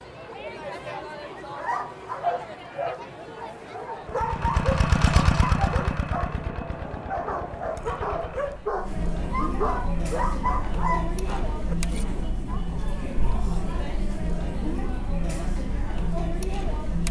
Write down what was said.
(no speech)